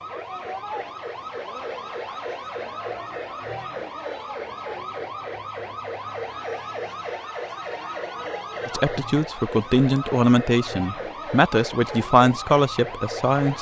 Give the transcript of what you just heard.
Its aptitudes for contingent ornamentation, matters which define scholarship as science